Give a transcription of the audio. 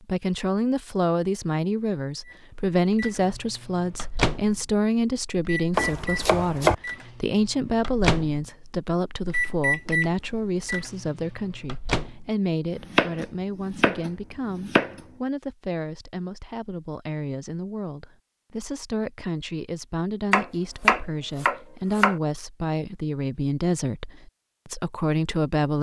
By controlling the flow of these mighty rivers, preventing disastrous floods, and storing and distributing surplus water, the ancient Babylonians developed to the full the natural resources of their country, and made it what it may once again become, one of the fairest and most habitable areas in the world. This historic country is bounded on the east by Persia and on the west by the Arabian Desert. According to a Babylonian